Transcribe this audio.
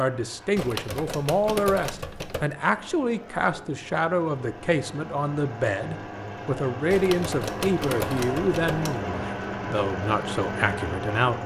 are distinguishable from all the rest, and actually cast the shadow of the casement on the bed with a radiance of deeper hue than moonlight, though not so accurate an outline.